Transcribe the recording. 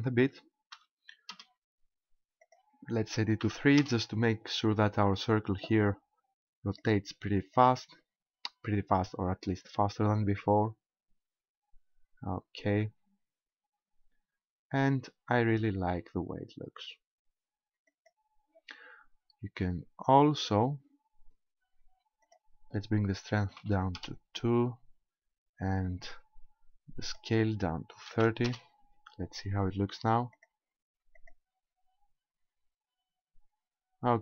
a bit. Let's set it to 3 just to make sure that our circle here rotates pretty fast, or at least faster than before. Okay, and I really like the way it looks. You can also, let's bring the strength down to 2 and the scale down to 30. Let's see how it looks now.